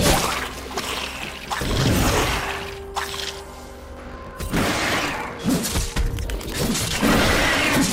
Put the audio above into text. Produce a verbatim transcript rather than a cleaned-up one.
(no speech)